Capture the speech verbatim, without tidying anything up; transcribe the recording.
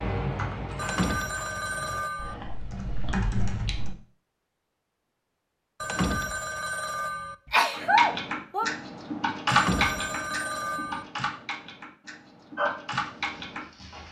(no speech)